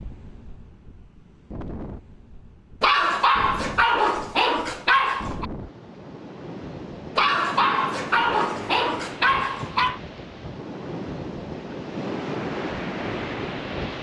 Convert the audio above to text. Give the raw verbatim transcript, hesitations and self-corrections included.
(no speech)